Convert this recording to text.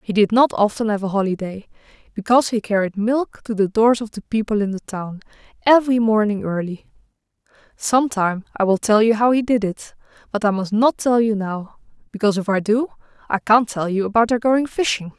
He did not often have a holiday, because he carried milk to the doors of the people in the town, every morning early. Sometime I will tell you how he did it, but I must not tell you now, because if I do, I can't tell you about their going fishing.